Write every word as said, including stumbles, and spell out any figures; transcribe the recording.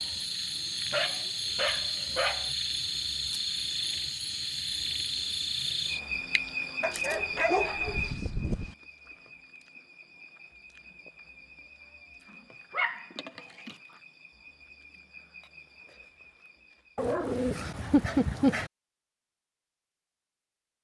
(no speech)